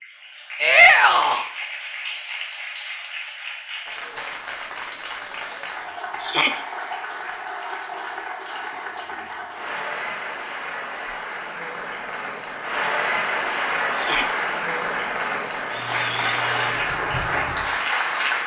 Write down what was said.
Yeah! Shit! Shit!